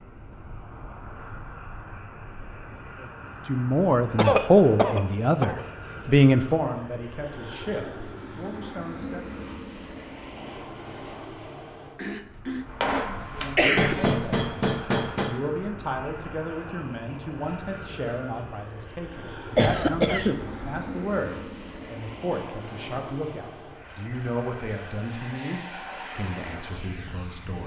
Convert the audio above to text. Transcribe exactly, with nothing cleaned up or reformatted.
Do more than the hole in the other. Being informed that he kept his ship, Wolverstone stepped. You will be entitled, together with your men, to one-tenth share in all prizes taken. That young fisherman passed the word, and the fort kept a sharp lookout. Do you know what they have done to you? Came to answer through the closed door.